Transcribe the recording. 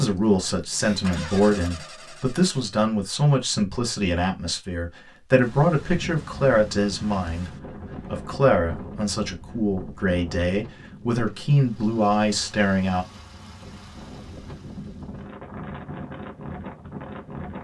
as a rule, such sentiment bored him, but this was done with so much simplicity and atmosphere that it brought a picture of Clara to his mind, of Clara on such a cool gray day, with her keen blue eyes staring out